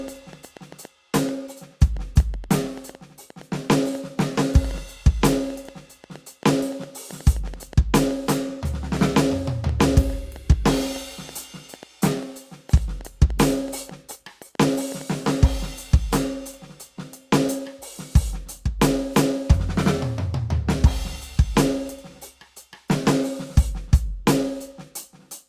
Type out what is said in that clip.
(no speech)